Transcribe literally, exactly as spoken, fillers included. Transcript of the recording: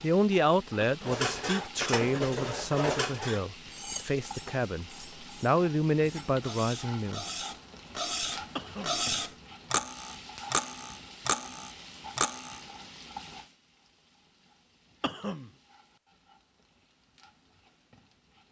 The only outlet was a steep trail over the summit of a hill that faced the cabin, now illuminated by the rising moon.